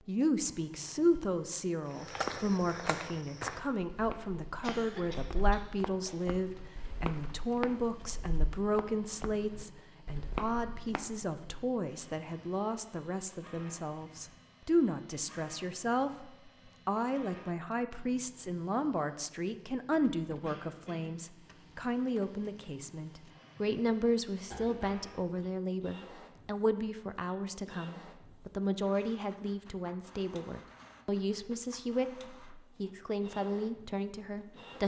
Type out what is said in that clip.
"You speak sooth, O Cyril," remarked the phoenix, coming out from the cupboard where the black beetles lived, and the torn books and the broken slates and odd pieces of toys that had lost the rest of themselves. "Do not distress yourself. I, like my high priests in Lombard Street, can undo the work of flames. Kindly open the casement." Great numbers were still bent over their labor, and would be for hours to come, but the majority had leave to wend stable work. "No use, Mrs. Hewitt?" he exclaimed suddenly, turning to her. "Does